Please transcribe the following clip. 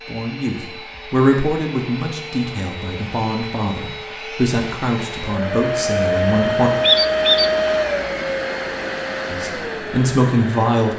born youth were reported with much detail by the fond father, who sat crouched upon a boat sail in one corner and smoking vile